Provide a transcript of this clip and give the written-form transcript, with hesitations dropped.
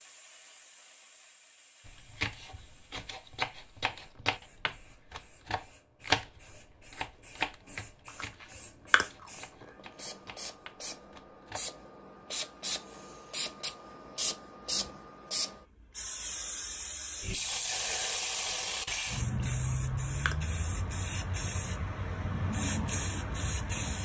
(no speech)